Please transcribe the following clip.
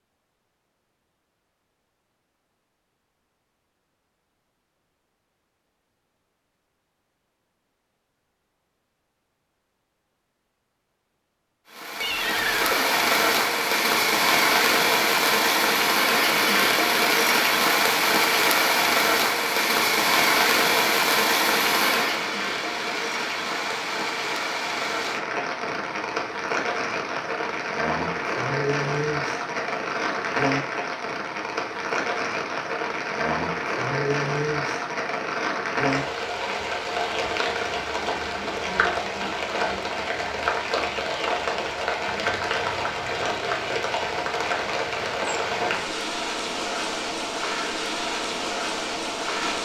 (no speech)